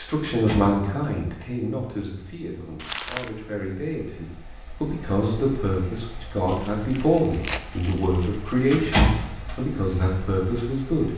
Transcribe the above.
destruction of mankind came not as a feared and arbitrary deity, but because of the purpose which God had before him in the work of creation, and because that purpose was good.